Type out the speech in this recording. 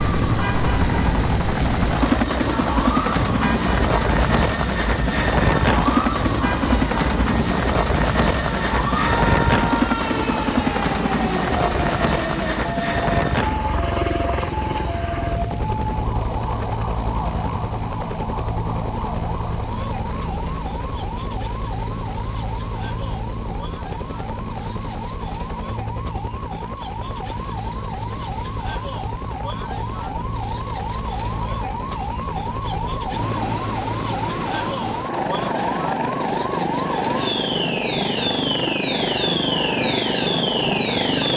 (no speech)